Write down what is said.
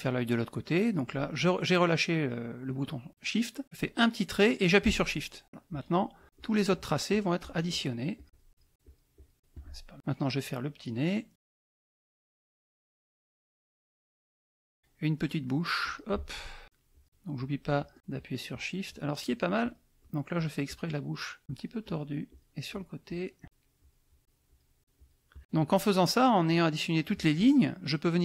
faire l'œil de l'autre côté, donc là j'ai relâché le bouton Shift, je fais un petit trait et j'appuie sur Shift. Maintenant, tous les autres tracés vont être additionnés. Maintenant je vais faire le petit nez, et une petite bouche, hop, donc j'oublie pas d'appuyer sur Shift. Alors ce qui est pas mal, donc là je fais exprès la bouche un petit peu tordue, et sur le côté. Donc en faisant ça, en ayant additionné toutes les lignes, je peux venir